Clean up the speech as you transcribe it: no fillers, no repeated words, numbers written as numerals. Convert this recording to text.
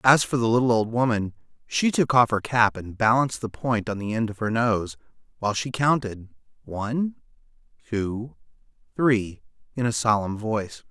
As for the little old woman, she took off her cap and balanced the point on the end of her nose while she counted 1, 2, 3 in a solemn voice.